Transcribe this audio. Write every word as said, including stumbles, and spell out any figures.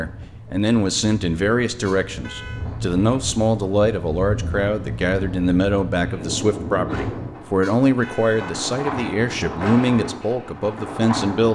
and then was sent in various directions, to the no small delight of a large crowd that gathered in the meadow back of the Swift property, for it only required the sight of the airship looming its bulk above the fence and building